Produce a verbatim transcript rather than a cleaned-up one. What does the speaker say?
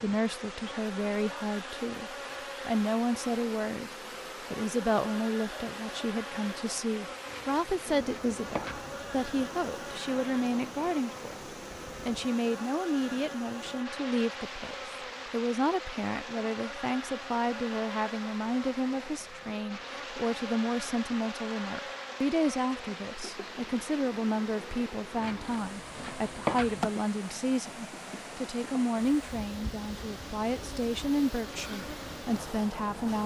The nurse looked at her very hard too, and no one said a word, but Isabel only looked at what she had come to see. Rolf had said to Isabel that he hoped she would remain at Gardencourt, and she made no immediate motion to leave the place. It was not apparent whether the thanks applied to her having reminded him of his train or to the more sentimental remark. Three days after this, a considerable number of people found time, at the height of the London season, to take a morning train down to a quiet station in Berkshire and spend half an hour